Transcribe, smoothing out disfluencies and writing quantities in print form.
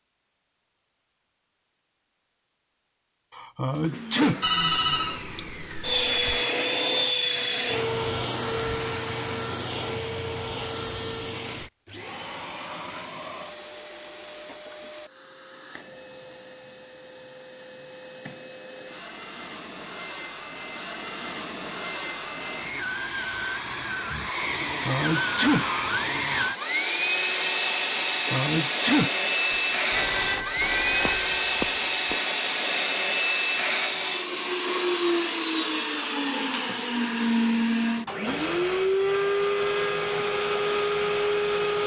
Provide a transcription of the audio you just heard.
Achoo! Achoo! Achoo!